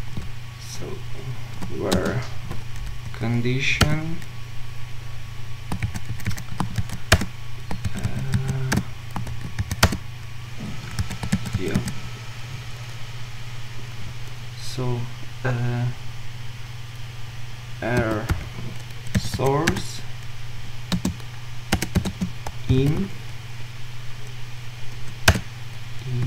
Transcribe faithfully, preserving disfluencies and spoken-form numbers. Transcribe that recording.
So where condition uh, yeah. So uh, error source in